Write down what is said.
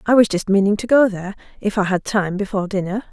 I was just meaning to go there, if I had time before dinner.